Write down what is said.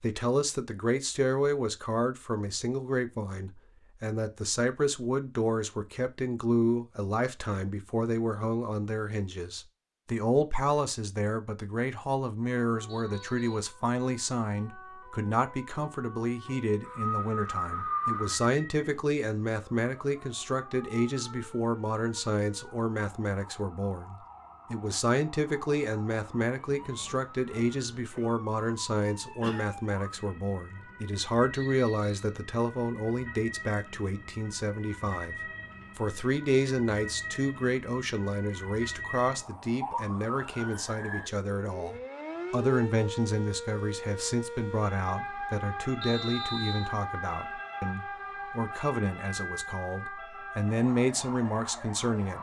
They tell us that the great stairway was carved from a single grapevine, and that the cypress wood doors were kept in glue a lifetime before they were hung on their hinges. The old palace is there, but the great hall of mirrors where the treaty was finally signed could not be comfortably heated in the wintertime. It was scientifically and mathematically constructed ages before modern science or mathematics were born. It was scientifically and mathematically constructed ages before modern science or mathematics were born. It is hard to realize that the telephone only dates back to 1875. For 3 days and nights, 2 great ocean liners raced across the deep and never came in sight of each other at all. Other inventions and discoveries have since been brought out that are too deadly to even talk about, or Covenant as it was called, and then made some remarks concerning it.